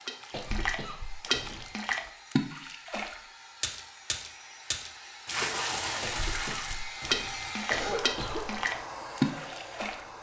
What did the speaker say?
(no speech)